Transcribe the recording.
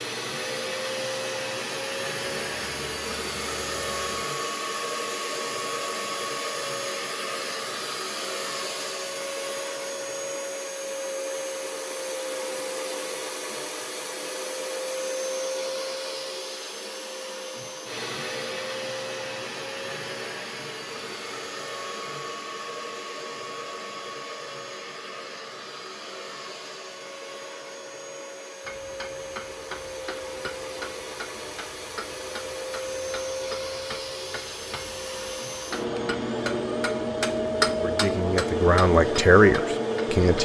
Ground like terriers, looking at